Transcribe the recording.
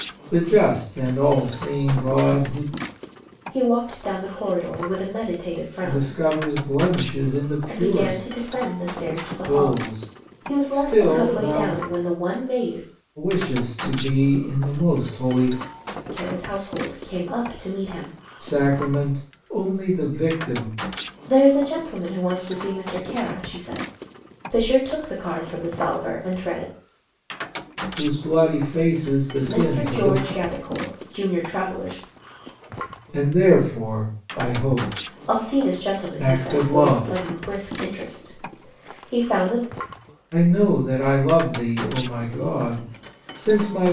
the just and all-seeing God who He walked down the corridor with a meditative frown. Discovers blemishes in the purest and began to descend the stairs to the hall. He was less than halfway down when the one maid wishes to be in the most holy Kara's household came up to meet him. Sacrament, only the victim. There's a gentleman who wants to see Mr. Kara, she said. Fisher took the card from the salver and read it. Whose bloody faces the sins Mr. George Gathercole, Junior Travelers. And therefore, I hope, I'll see this gentleman, act of love, with sudden brisk interest. He found him. I know that I love thee, O my God, since my